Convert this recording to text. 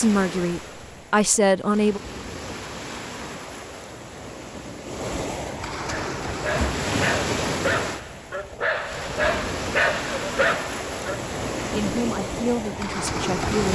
Marguerite, I said, unable. In whom I feel the interest which I feel in